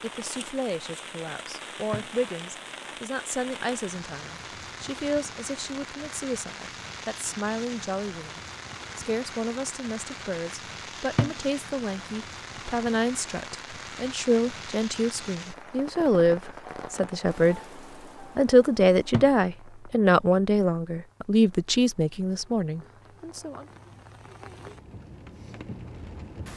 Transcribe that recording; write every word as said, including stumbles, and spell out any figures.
if the souffle should collapse, or if Wiggins does not send the ices in time. She feels as if she would commit suicide, that smiling, jolly woman, scarce one of us domestic birds, but imitates the lanky pavonine strut and shrill, genteel scream. "You shall live," said the shepherd, "until the day that you die, and not one day longer. I'll leave the cheese-making this morning," and so on.